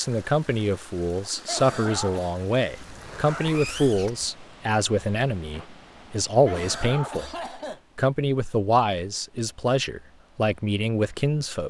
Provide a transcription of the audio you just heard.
in the company of fools suffers a long way. Company with fools, as with an enemy, is always painful. Company with the wise is pleasure, like meeting with kinsfolk.